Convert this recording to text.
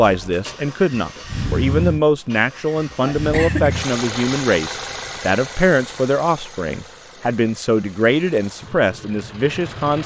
realized this and could not, for even the most natural and fundamental affection of the human race, that of parents for their offspring, had been so degraded and suppressed in this vicious concept